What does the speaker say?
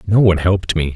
No one helped me.